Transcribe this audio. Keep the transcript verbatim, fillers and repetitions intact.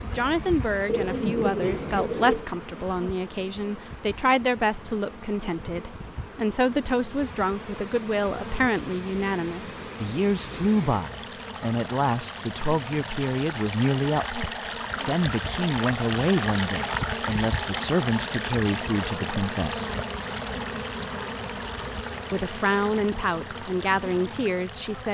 Jonathan Berg and a few others felt less comfortable on the occasion. They tried their best to look contented. And so the toast was drunk with a goodwill apparently unanimous. The years flew by, and at last the twelve-year period was nearly up. Then the king went away one day and left the servants to carry food to the princess. With a frown and pout and gathering tears, she said,